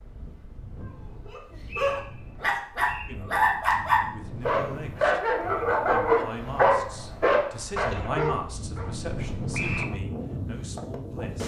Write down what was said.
with narrow legs and high masts. To sit on high masts of perception seemed to me no small bliss.